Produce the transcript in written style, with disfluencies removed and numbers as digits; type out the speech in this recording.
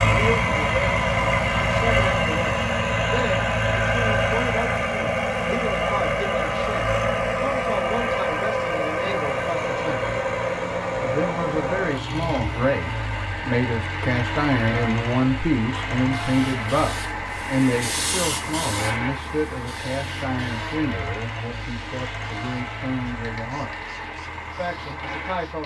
Very small grate made of cast iron in one piece and painted buff, and they still smaller and misfit of a cast iron fender what constructs the great tones of the harp. In fact, the type of